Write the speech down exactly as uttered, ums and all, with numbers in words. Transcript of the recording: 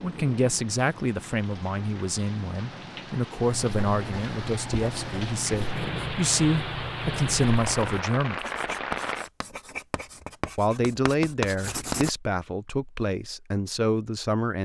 One can guess exactly the frame of mind he was in when, in the course of an argument with Dostoevsky, he said, "You see, I consider myself a German." While they delayed there, this battle took place, and so the summer ended.